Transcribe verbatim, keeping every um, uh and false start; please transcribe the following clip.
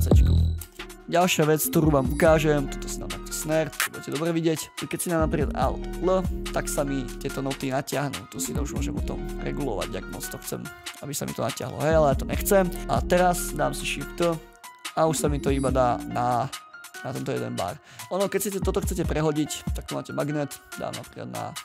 Cčku. Ďalšia vec, ktorú vám ukážem, toto si dám takto snare, to budete dobre vidieť. Keď si dám napríklad Alt L, tak sa mi tieto noty natiahnú. Tu si to už môžem potom regulovať, jak moc to chcem, aby sa mi to natiahlo. Hej, ale ja to nechcem. A teraz dám si Shift a už sa mi to iba dá na, na tento jeden bar. Ono, keď si toto chcete prehodiť, tak tu máte magnet, dám napríklad na